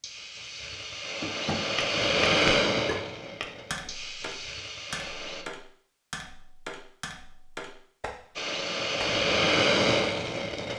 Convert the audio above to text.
(no speech)